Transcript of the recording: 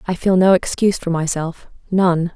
I feel no excuse for myself, none.